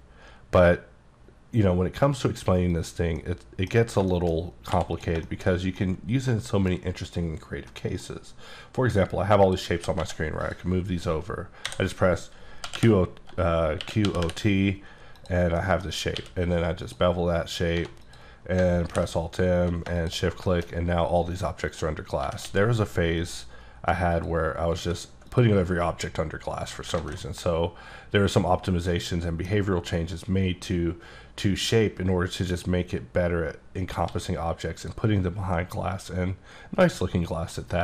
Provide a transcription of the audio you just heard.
But, you know, when it comes to explaining this thing, it gets a little complicated because you can use it in so many interesting and creative cases. For example, I have all these shapes on my screen, right? I can move these over. I just press QOT, and I have the shape. And then I just bevel that shape and press Alt-M and shift-click, and now all these objects are under glass. There was a phase I had where I was just putting every object under glass for some reason. So there are some optimizations and behavioral changes made to shape in order to just make it better at encompassing objects and putting them behind glass, and nice looking glass at that.